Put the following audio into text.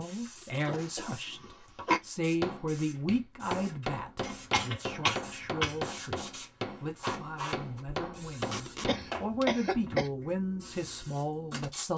Air is hushed, save for the weak-eyed bat with short, shrill shriek, flits by in leathern wings, or where the beetle winds his small but